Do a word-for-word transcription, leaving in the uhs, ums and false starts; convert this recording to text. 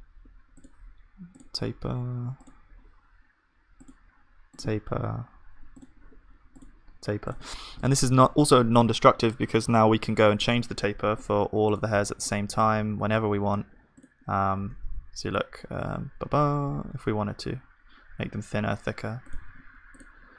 taper, taper, taper. And this is not also non-destructive because now we can go and change the taper for all of the hairs at the same time whenever we want. Um, so look, um, ba -ba, if we wanted to make them thinner, thicker.